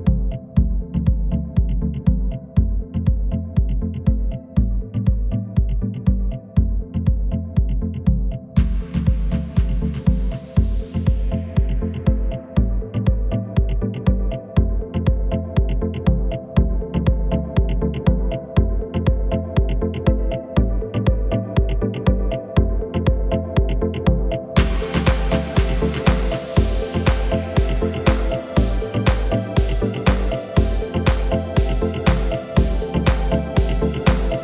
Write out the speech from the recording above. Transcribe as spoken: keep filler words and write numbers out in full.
(no speech)